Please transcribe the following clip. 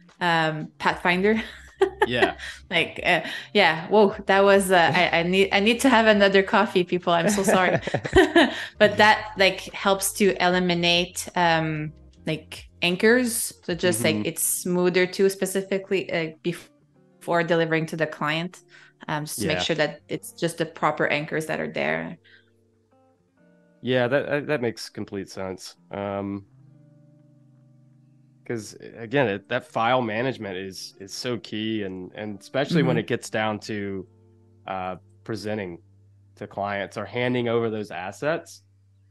Pathfinder. Yeah. Whoa, that was I need to have another coffee, people. I'm so sorry. But that like helps to eliminate like anchors, so just like it's smoother too, specifically before delivering to the client, just to make sure that it's just the proper anchors that are there. Yeah, that makes complete sense. Because again, that file management is so key, and especially when it gets down to presenting to clients or handing over those assets.